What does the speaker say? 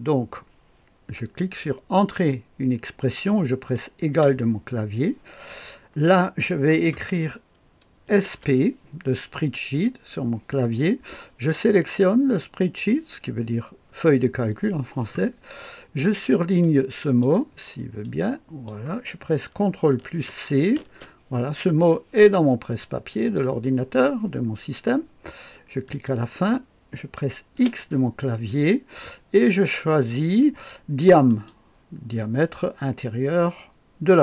Donc, je clique sur Entrer une expression, je presse égal de mon clavier. Là, je vais écrire SP de spreadsheet sur mon clavier. Je sélectionne le spreadsheet, ce qui veut dire feuille de calcul en français. Je surligne ce mot, s'il veut bien. Voilà, je presse CTRL plus C. Voilà, ce mot est dans mon presse-papier de l'ordinateur, de mon système. Je clique à la fin, je presse X de mon clavier et je choisis diamètre intérieur